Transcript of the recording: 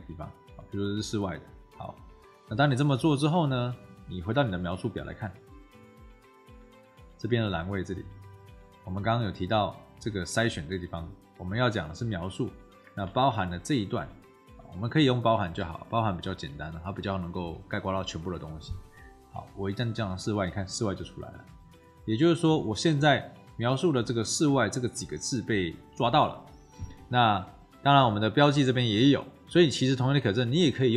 地方，比如说是室外的。好，那当你这么做之后呢，你回到你的描述表来看，这边的栏位这里，我们刚刚有提到这个筛选这个地方，我们要讲的是描述，那包含了这一段，我们可以用包含就好，包含比较简单，它比较能够概括到全部的东西。好，我一旦讲室外，你看室外就出来了，也就是说我现在描述的这个室外这个几个字被抓到了。那当然我们的标记这边也有，所以其实同样的可证你也可以